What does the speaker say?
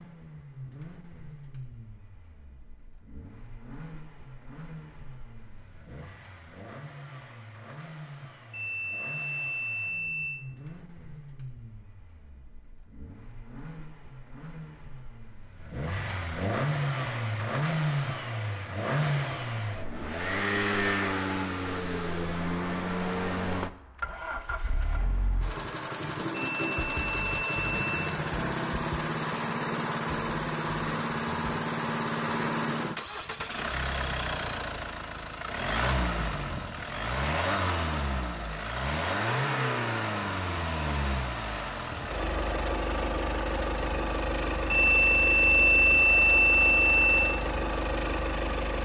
(no speech)